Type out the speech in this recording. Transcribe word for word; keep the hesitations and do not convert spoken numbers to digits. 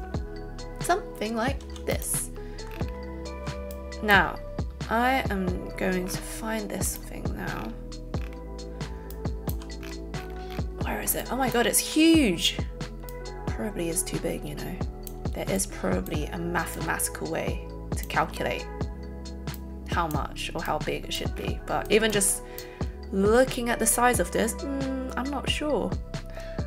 Something like this. Now, I am going to find this thing now. Where is it? Oh my god, it's huge! Probably is too big, you know. There is probably a mathematical way to calculate how much or how big it should be, but even just looking at the size of this, mm, I'm not sure.